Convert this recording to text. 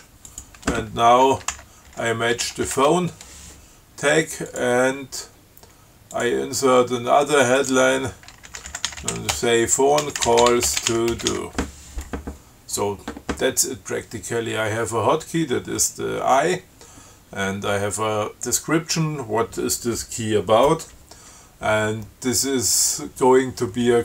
And now I match the phone tag and I insert another headline and say phone calls to do. So that's it practically. I have a hotkey, that is the I, and I have a description, what is this key about, and this is going to be a